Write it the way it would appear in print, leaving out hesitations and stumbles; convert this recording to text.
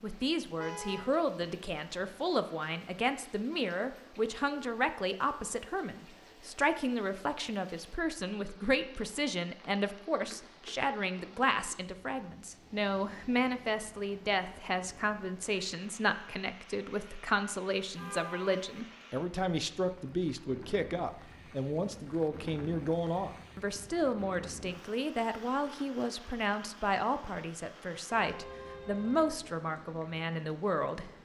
With these words, he hurled the decanter full of wine against the mirror which hung directly opposite Hermann, striking the reflection of his person with great precision and, of course, shattering the glass into fragments. No, manifestly death has compensations not connected with the consolations of religion. Every time he struck, the beast would kick up, and once the girl came near going off. For still more distinctly that while he was pronounced by all parties at first sight the most remarkable man in the world,